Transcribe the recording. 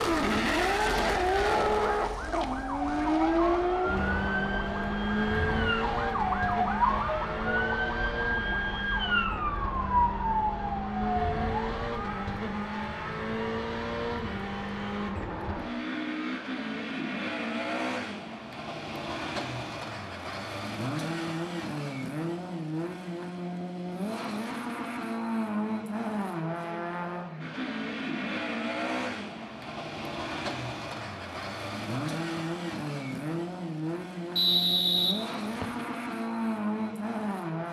(no speech)